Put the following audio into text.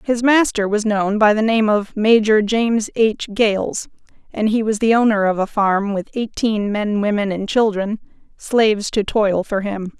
His master was known by the name of Major James H. Gales, and he was the owner of a farm with 18 men, women, and children, slaves to toil for him.